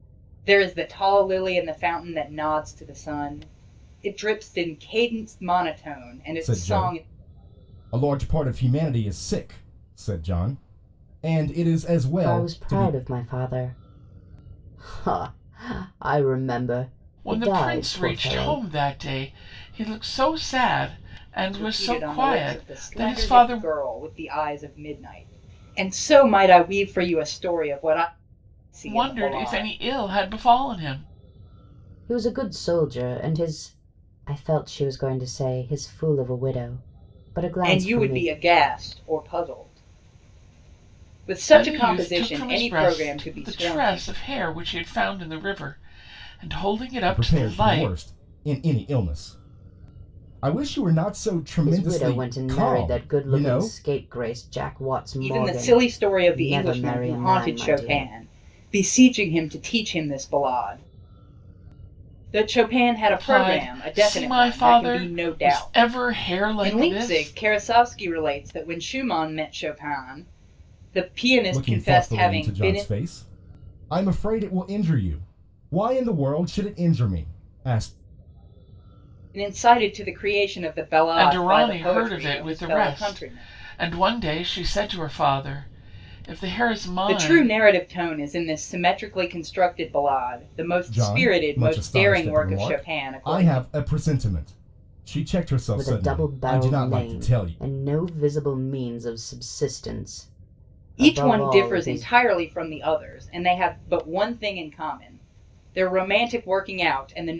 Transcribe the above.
There is the tall lily in the fountain that nods to the sun. It drips in cadenced monotone, and its song... A large part of humanity is sick, said John. And it is as well... I was proud of my father. Ha! I remember. When the prince reached home that day, he looked so sad and was so quiet that his father... girl with the eyes of midnight. And so might I weave for you a story of what I... wondered if any ill had befallen him. He was a good soldier, and his... I felt she was going to say his fool of a widow, but a glance and you would be aghast or puzzled. With such a composition, any program could be sworn. The tress of hair which he had found in the river, and holding it up to the light. The worst in any illness. I wish you were not so tremendously His widow went and married that good-looking scapegrace Jack Watts Morgan. Even the silly story of the Englishman who haunted Chopin, beseeching him to teach him this ballade. That Chopin had a program, a definite one, there can be no doubt. Ever hair like In Leipzig, Karasowski relates that when Schumann met Chopin, the pianist confessed having been in... face. I'm afraid it will injure you. Why in the world should it injure me? Asked. And incited to the creation of the ballade. And Durrani heard of it with the rest. And one day she said to her father, if the hair is mine... The true narrative tone is in this symmetrically constructed ballade, the most spirited, most daring work of Chopin. I have a presentiment. She checked herself with suddenly. A double-barreled name to tell you. And no visible means of subsistence. Each one differs entirely from the others, and they have but one thing in common. Their romantic working out and the